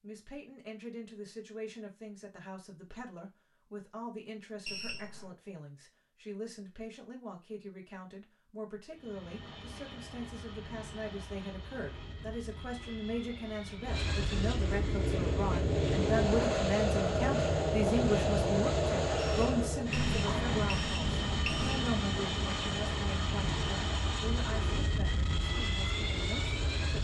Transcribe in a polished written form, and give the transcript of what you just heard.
Miss Peyton entered into the situation of things at the house of the peddler with all the interest of her excellent feelings. She listened patiently while Katie recounted, more particularly, the circumstances of the past night as they had occurred. That is a question the Major can answer best, but you know the Redcoats are abroad, and Dunwoody commands in the county. These English must be looked to. Growing symptoms of a febrile pulse. Oh no, my dear, you must remain quiet. When your eyes look better,